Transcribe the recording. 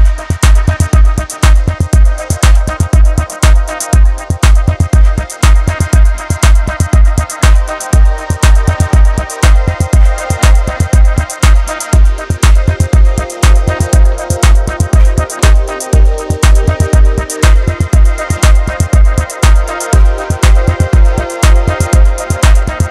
(no speech)